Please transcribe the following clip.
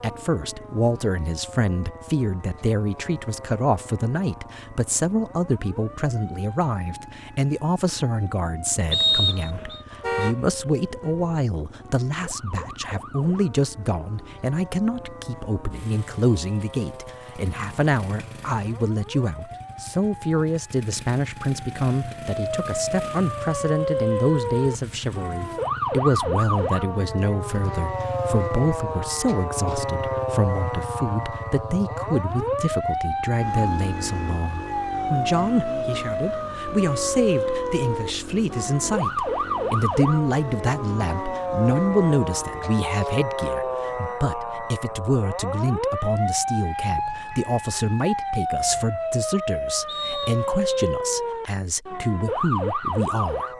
At first, Walter and his friend feared that their retreat was cut off for the night, but several other people presently arrived, and the officer on guard said, coming out, "You must wait a while. The last batch have only just gone, and I cannot keep opening and closing the gate. In half an hour, I will let you out." So furious did the Spanish prince become that he took a step unprecedented in those days of chivalry. It was well that it was no further, for both were so exhausted from want of food that they could with difficulty drag their legs along. "John," he shouted, "we are saved. The English fleet is in sight. In the dim light of that lamp, none will notice that we have headgear. But if it were to glint upon the steel cap, the officer might take us for deserters and question us as to who we are."